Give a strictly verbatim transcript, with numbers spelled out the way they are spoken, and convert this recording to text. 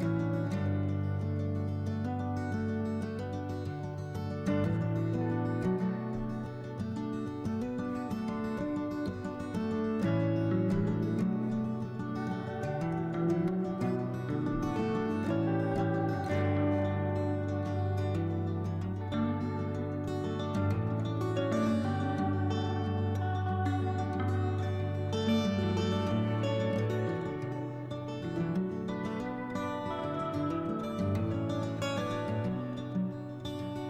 (no speech)